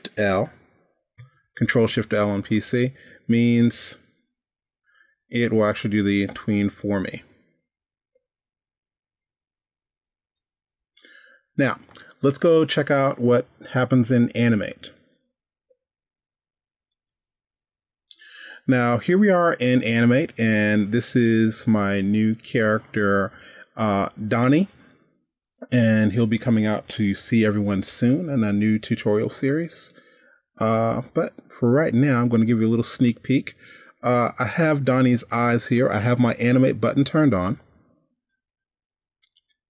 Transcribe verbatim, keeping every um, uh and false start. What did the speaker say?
L, Control Shift L on P C, means it will actually do the tween for me. Now, let's go check out what happens in Animate. Now, here we are in Animate, and this is my new character, uh, Donnie, and he'll be coming out to see everyone soon in a new tutorial series. Uh, but for right now, I'm going to give you a little sneak peek. Uh, I have Donnie's eyes here. I have my Animate button turned on.